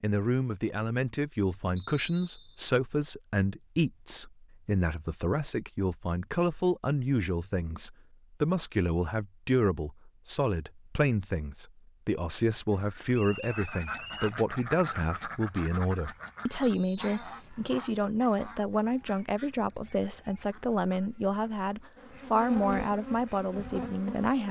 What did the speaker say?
In the room of the Alimentive, you'll find cushions, sofas, and eats. In that of the Thoracic, you'll find colourful, unusual things. The Muscular will have durable, solid, plain things. The Osseous will have fewer of everything, but what he does have will be in order. I tell you, Major, in case you don't know it, that when I've drunk every drop of this and sucked the lemon, you'll have had far more out of my bottle this evening than I have.